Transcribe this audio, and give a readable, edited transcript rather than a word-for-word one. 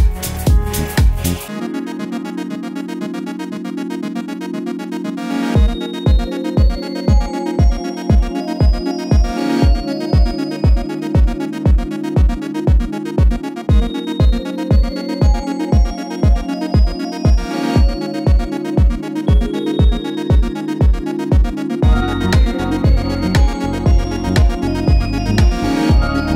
(no speech)